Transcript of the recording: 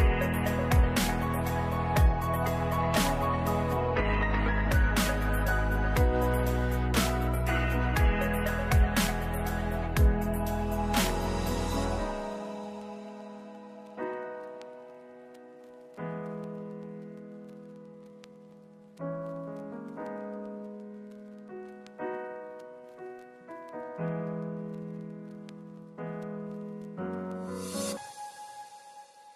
(no speech)